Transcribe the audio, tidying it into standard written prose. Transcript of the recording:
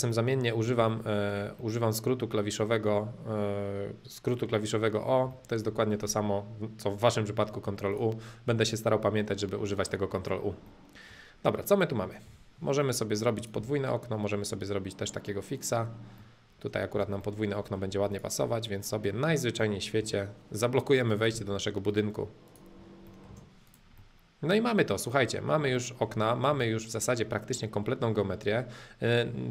Zamiennie używam skrótu klawiszowego O, to jest dokładnie to samo, co w waszym przypadku Ctrl-U. Będę się starał pamiętać, żeby używać tego Ctrl-U. Dobra, co my tu mamy? Możemy sobie zrobić podwójne okno, możemy sobie zrobić też takiego fixa. Tutaj akurat nam podwójne okno będzie ładnie pasować, więc sobie najzwyczajniej w świecie zablokujemy wejście do naszego budynku. No i mamy to, słuchajcie, mamy już okna, mamy już w zasadzie praktycznie kompletną geometrię.